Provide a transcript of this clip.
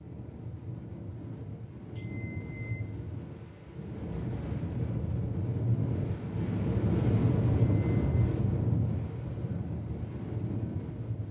(no speech)